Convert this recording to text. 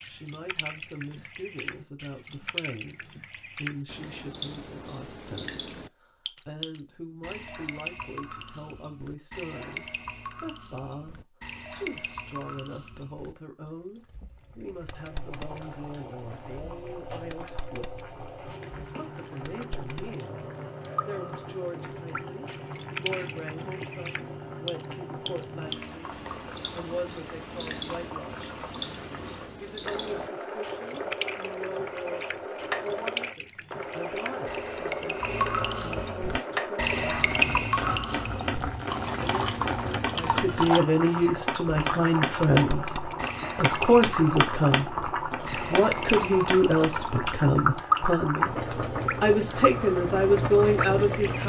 She might have some misgivings about the friends whom she should meet in Ostend, and who might be likely to tell ugly stories. But bah! She is strong enough to hold her own. We must have the bones in and let all iron split. What could the Major mean? There was George Knightley. Lord Rangleside went to the Court last week, and was what they call whitewashed. Is it only a suspicion, you know, or what is it? I bought it, said Bessie, in the most trustworthy connection. I wondered if I could be of any use to my kind friends. Of course he would come. What could he do else but come, upon me? I was taken as I was going out of his house.